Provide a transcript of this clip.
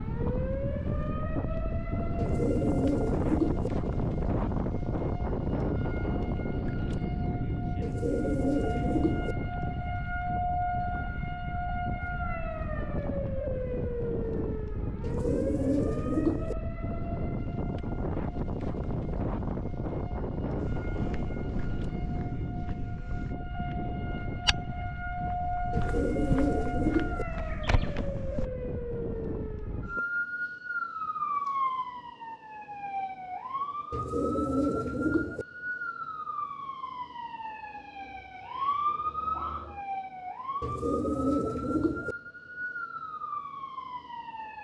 (no speech)